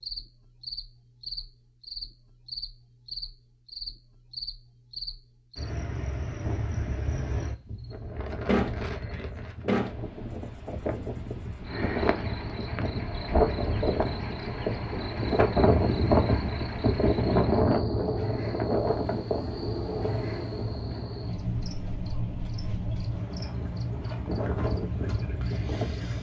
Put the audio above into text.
(no speech)